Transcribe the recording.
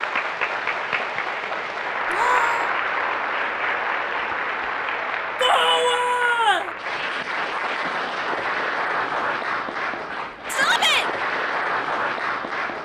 (no speech)